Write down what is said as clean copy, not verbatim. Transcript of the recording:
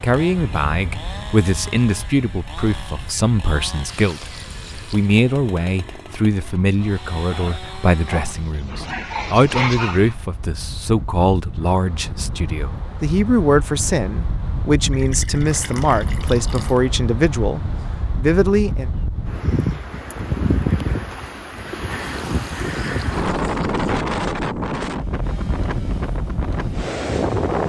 Carrying a bag with its indisputable proof of some person's guilt, we made our way through the familiar corridor by the dressing rooms, out under the roof of the so-called large studio. The Hebrew word for sin, which means to miss the mark placed before each individual, vividly and